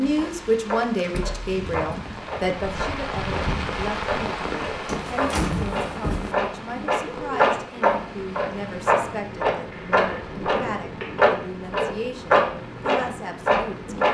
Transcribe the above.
News which one day reached Gabriel that Bathsheba evidently left Ahithophel carried influence upon him which might have surprised any who never suspected that the more emphatic the renunciation, the less absolute its